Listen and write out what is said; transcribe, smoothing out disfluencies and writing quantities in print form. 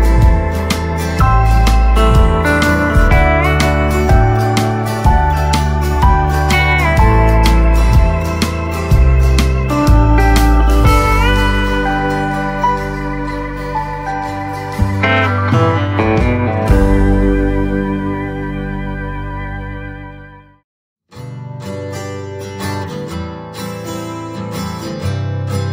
(no speech)